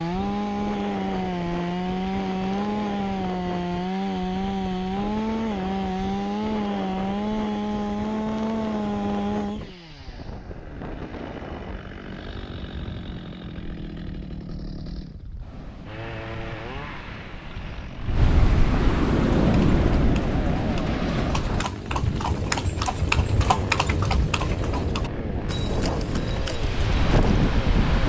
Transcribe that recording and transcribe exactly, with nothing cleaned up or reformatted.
(no speech)